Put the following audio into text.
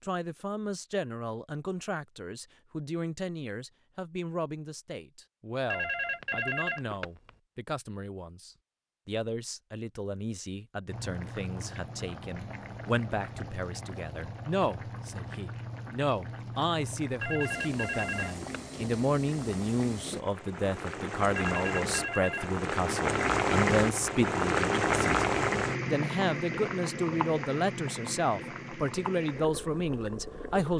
Try the famous general and contractors who during 10 years have been robbing the state. Well, I do not know. The customary ones. The others, a little uneasy at the turn things had taken, went back to Paris together. "No," said he. "No, I see the whole scheme of that man." In the morning, the news of the death of the cardinal was spread through the castle, and then speedily reached the city. "Then have the goodness to read all the letters yourself, particularly those from England. I hold